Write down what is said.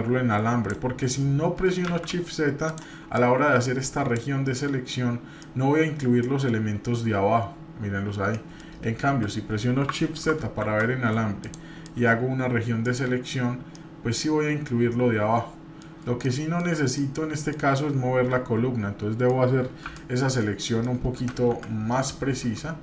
en alambre, porque si no presiono Shift Z a la hora de hacer esta región de selección no voy a incluir los elementos de abajo, mírenlos ahí. En cambio, si presiono Shift Z para ver en alambre y hago una región de selección, pues sí voy a incluir lo de abajo. Lo que sí no necesito en este caso es mover la columna, entonces debo hacer esa selección un poquito más precisa.